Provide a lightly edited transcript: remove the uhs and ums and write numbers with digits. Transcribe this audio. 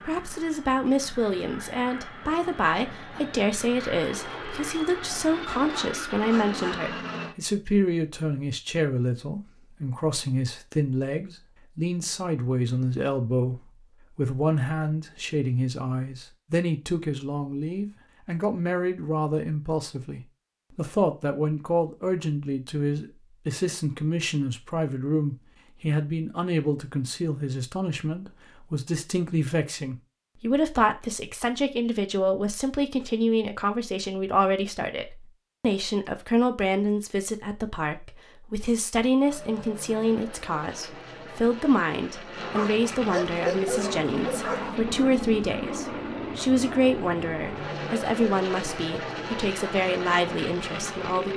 Perhaps it is about Miss Williams, and, by the by, I dare say it is, because he looked so conscious when I mentioned her. His superior, turning his chair a little, and crossing his thin legs, leaned sideways on his elbow, with one hand shading his eyes. Then he took his long leave, and got married rather impulsively. The thought that when called urgently to his assistant commissioner's private room, he had been unable to conceal his astonishment was distinctly vexing. You would have thought this eccentric individual was simply continuing a conversation we'd already started. The explanation of Colonel Brandon's visit at the park, with his steadiness in concealing its cause, filled the mind and raised the wonder of Mrs. Jennings for 2 or 3 days. She was a great wonderer, as everyone must be who takes a very lively interest in all the